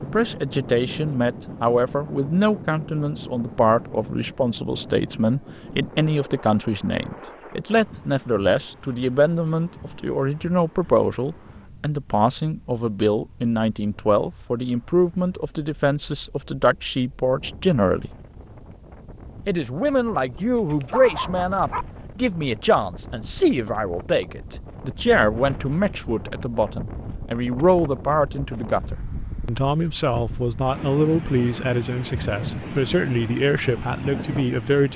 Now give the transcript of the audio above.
Press agitation met, however, with no countenance on the part of responsible statesmen in any of the countries named. It led, nevertheless, to the abandonment of the original proposal and the passing of a bill in 1912 for the improvement of the defences of the Dutch seaports generally. "It is women like you who brace men up. Give me a chance and see if I will take it." The chair went to matchwood at the bottom, and we rolled apart into the gutter. Tom himself was not a little pleased at his own success, for certainly the airship had looked to be a very